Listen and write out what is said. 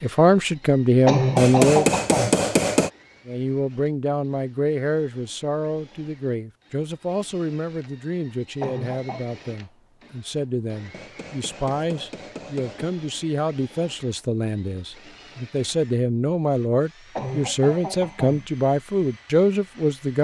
If harm should come to him on the way, then he will bring down my gray hairs with sorrow to the grave. Joseph also remembered the dreams which he had had about them, and said to them, You spies, you have come to see how defenseless the land is. But they said to him, No, my lord, your servants have come to buy food. Joseph was the